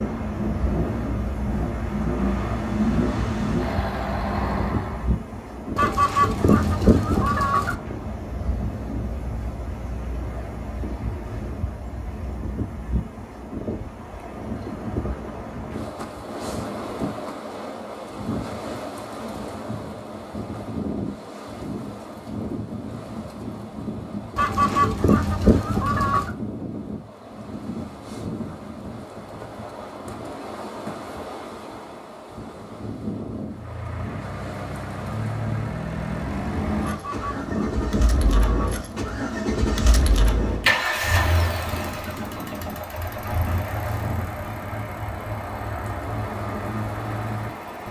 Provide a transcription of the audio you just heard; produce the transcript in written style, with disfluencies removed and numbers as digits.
(no speech)